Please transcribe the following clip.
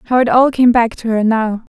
how it all came back to her now.